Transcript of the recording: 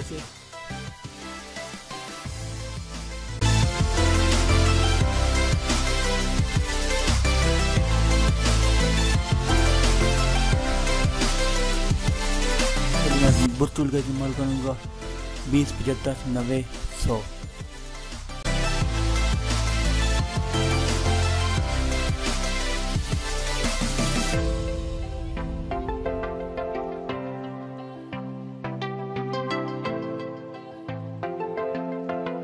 बुरतुल का इस्तेमाल करूँगा 20 75 90 100।